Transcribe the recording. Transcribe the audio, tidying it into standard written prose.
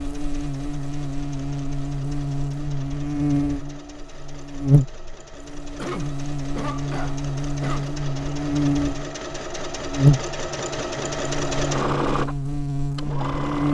(no speech)